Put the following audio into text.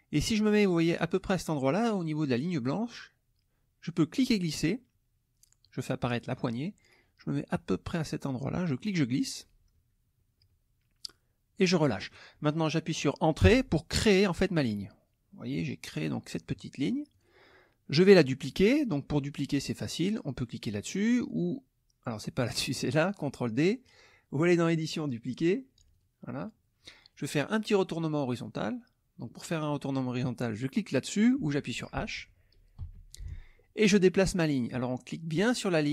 Et si je me mets, vous voyez, à peu près à cet endroit-là, au niveau de la ligne blanche, je peux cliquer et glisser, je fais apparaître la poignée, je me mets à peu près à cet endroit-là, je clique, je glisse, et je relâche. Maintenant j'appuie sur Entrée pour créer en fait ma ligne. Vous voyez, j'ai créé donc cette petite ligne. Je vais la dupliquer, donc pour dupliquer c'est facile, on peut cliquer là-dessus, ou, alors c'est pas là-dessus, c'est là, CTRL D, vous allez dans édition, dupliquer, voilà. Je vais faire un petit retournement horizontal, donc pour faire un retournement horizontal, je clique là-dessus, ou j'appuie sur H, et je déplace ma ligne. Alors on clique bien sur la ligne,